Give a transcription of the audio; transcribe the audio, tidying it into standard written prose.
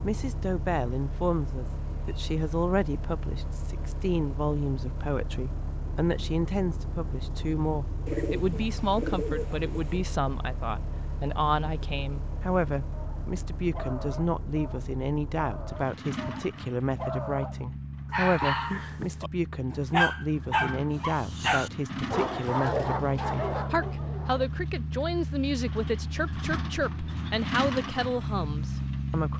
Mrs. Dobell informs us that she has already published 16 volumes of poetry, and that she intends to publish 2 more. It would be small comfort, but it would be some, I thought, and on I came. However, Mr. Buchan does not leave us in any doubt about his particular method of writing. Hark! How the cricket joins the music with its chirp, chirp, chirp, and how the kettle hums.